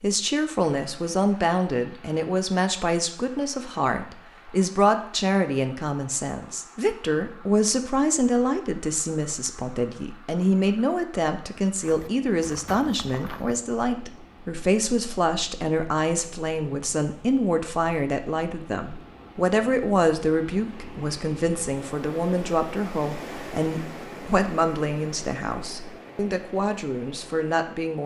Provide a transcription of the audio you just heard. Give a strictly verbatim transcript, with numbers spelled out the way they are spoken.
His cheerfulness was unbounded, and it was matched by his goodness of heart, his broad charity and common sense. Victor was surprised and delighted to see Missus Pontellier, and he made no attempt to conceal either his astonishment or his delight. Her face was flushed, and her eyes flamed with some inward fire that lighted them. Whatever it was, the rebuke was convincing, for the woman dropped her hoe and went mumbling into the house, the quadroons for not being more